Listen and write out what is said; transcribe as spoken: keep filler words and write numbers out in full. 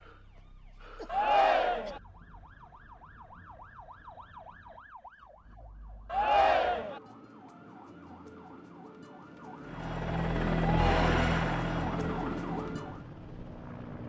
(no speech)